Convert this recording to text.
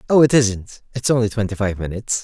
Oh, it isn't. It's only 25 minutes.